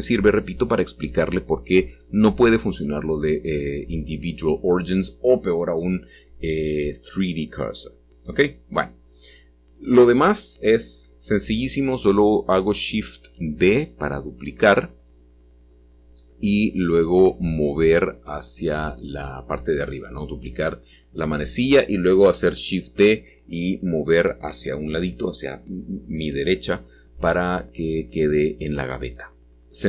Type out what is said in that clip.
Sirve, repito, para explicarle por qué no puede funcionar lo de Individual Origins o peor aún 3D Cursor. ¿Ok? Bueno. Lo demás es sencillísimo, solo hago Shift D para duplicar y luego mover hacia la parte de arriba, ¿no? Duplicar la manecilla y luego hacer Shift D y mover hacia un ladito, hacia mi derecha, para que quede en la gaveta.